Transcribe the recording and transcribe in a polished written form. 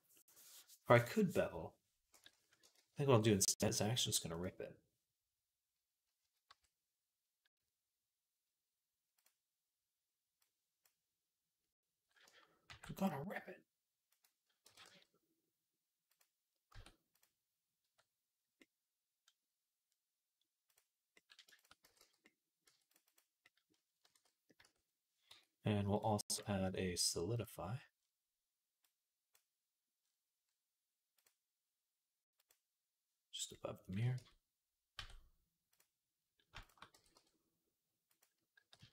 Or I could bevel. I think what I'll do instead is I'm actually just going to rip it. I'm going to rip it. And we'll also add a solidify. Just above the mirror.